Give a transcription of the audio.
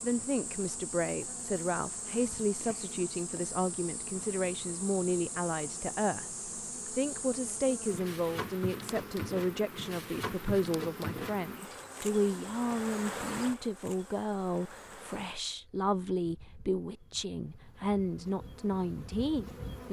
Then think, Mr. Bray, said Ralph, hastily substituting for this argument considerations more nearly allied to Earth. Think what a stake is involved in the acceptance or rejection of these proposals of my friend. To a young and beautiful girl, fresh, lovely, bewitching, and not 19.